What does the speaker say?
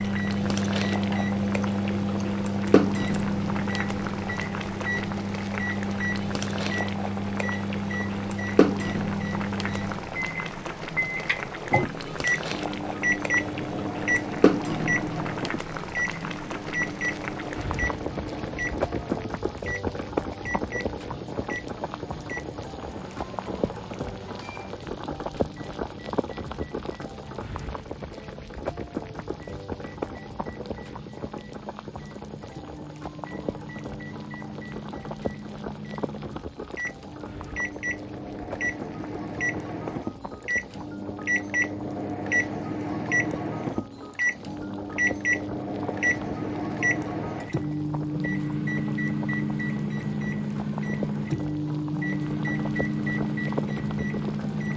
(no speech)